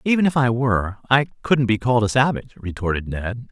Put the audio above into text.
"Even if I were, I couldn't be called a savage," retorted Ned.